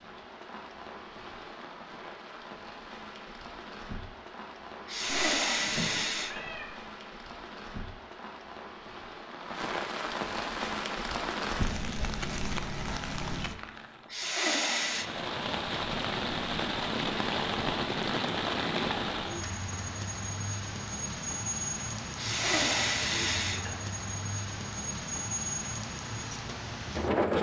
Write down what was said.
(no speech)